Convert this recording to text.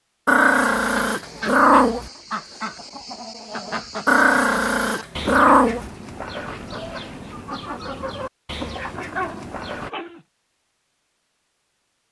(no speech)